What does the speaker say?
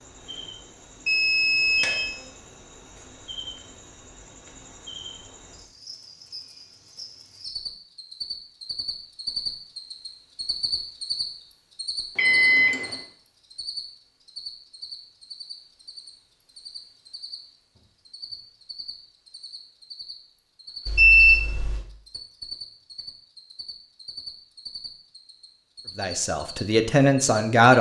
Thyself to the attendants on God